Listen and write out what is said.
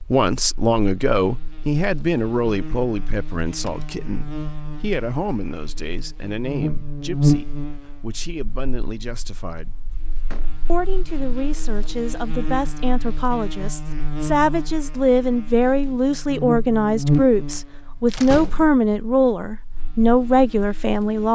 Once, long ago, he had been a roly-poly pepper and salt kitten. He had a home in those days and a name, Gypsy, which he abundantly justified. According to the researches of the best anthropologists, savages live in very loosely organized groups with no permanent ruler, no regular family law.